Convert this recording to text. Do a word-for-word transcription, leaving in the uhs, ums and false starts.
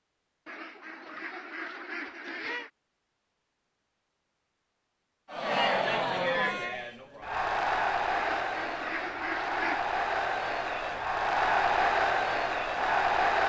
(no speech)